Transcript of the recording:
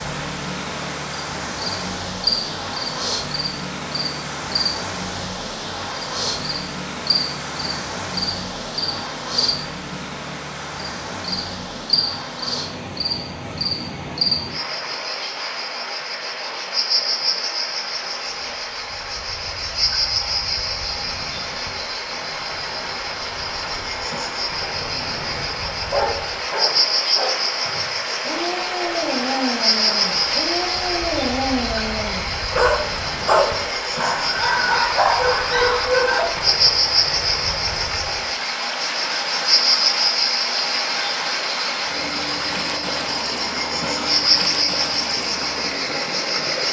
(no speech)